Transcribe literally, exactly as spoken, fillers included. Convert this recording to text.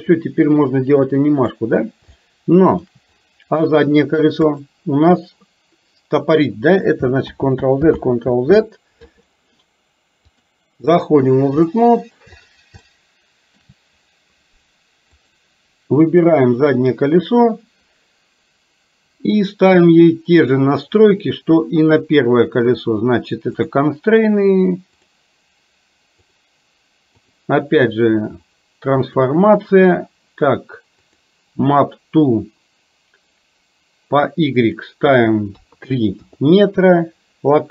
Все, теперь можно делать анимашку, да? Но, а заднее колесо у нас стопорить, да? Это значит контрол-Z, контрол-Z. Заходим в Object Mode. Выбираем заднее колесо. И ставим ей те же настройки, что и на первое колесо. Значит, это констрейны. Опять же, трансформация. Так, map to по Y ставим три метра.